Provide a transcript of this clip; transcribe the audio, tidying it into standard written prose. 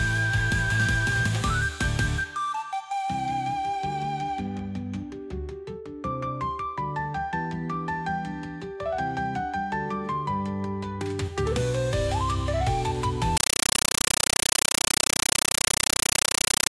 (no speech)